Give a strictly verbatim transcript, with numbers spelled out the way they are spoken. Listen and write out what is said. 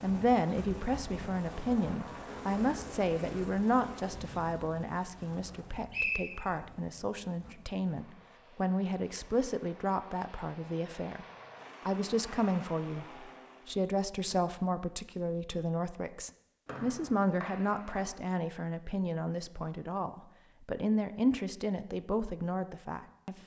And then, if you press me for an opinion, I must say that you were not justifiable in asking Mister Peck to take part in a social entertainment when we had explicitly dropped that part of the affair. I was just coming for you." She addressed herself more particularly to the Northwicks. Missus Munger had not pressed Annie for an opinion on this point at all, but in their interest in it they both ignored the fact.